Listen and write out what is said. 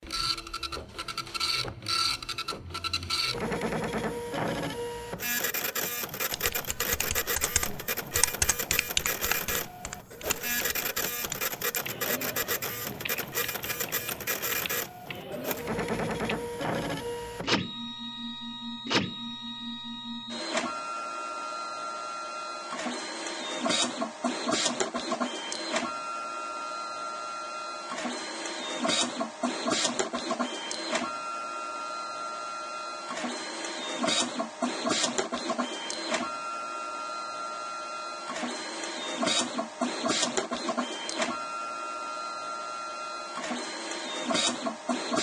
(no speech)